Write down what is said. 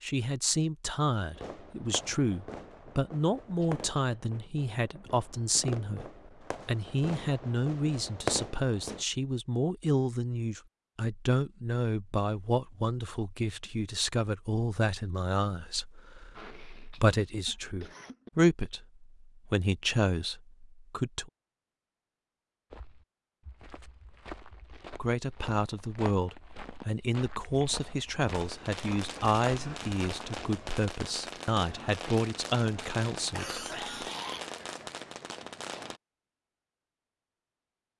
She had seemed tired, it was true, but not more tired than he had often seen her, and he had no reason to suppose that she was more ill than usual. I don't know by what wonderful gift you discovered all that in my eyes, but it is true. Rupert, when he chose, could talk. Greater part of the world, and in the course of his travels had used eyes and ears to good purpose. Night had brought its own counsels.